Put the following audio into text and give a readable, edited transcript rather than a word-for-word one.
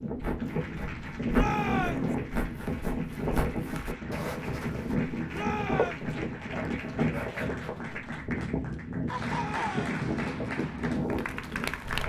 (no speech)